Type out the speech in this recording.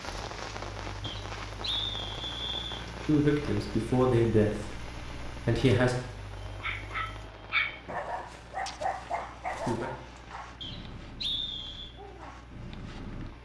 2 victims before their death, and he has